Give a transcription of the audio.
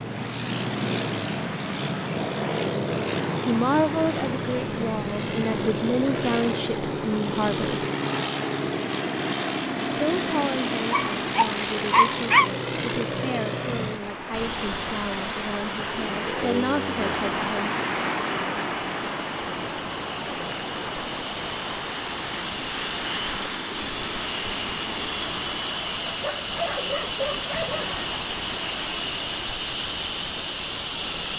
He marveled at the great walls and at the many gallant ships in the harbour. So tall and handsome did Odysseus look, with his hair curling like hyacinth flowers around his head, that Nausicaa said to him,